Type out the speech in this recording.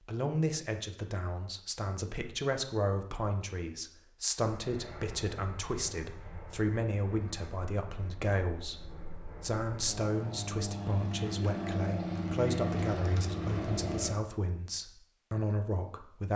Along this edge of the downs stands a picturesque row of pine trees, stunted, bittered and twisted through many a winter by the upland gales. Sand, stones, twisted branches, wet clay, closed up the galleries open to the south winds. Down on a rock, without